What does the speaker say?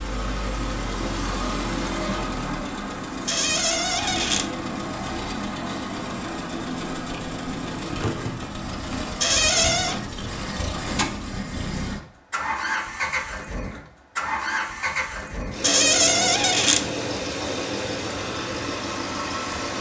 (no speech)